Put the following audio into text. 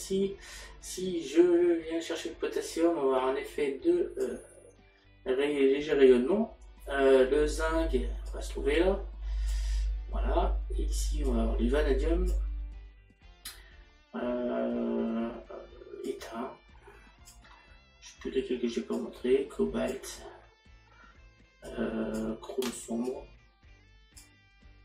Si je viens chercher le potassium, on va avoir un effet de léger rayonnement. Le zinc va se trouver là. Voilà. Et ici, on va avoir du vanadium éteint. Je sais plus lesquels que j'ai pas montré. Cobalt, chrome sombre.